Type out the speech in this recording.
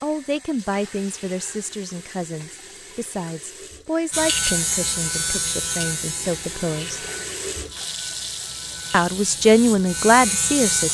Oh, they can buy things for their sisters and cousins. Besides, boys like pincushions and picture frames and sofa pillows. The crowd was genuinely glad to see her so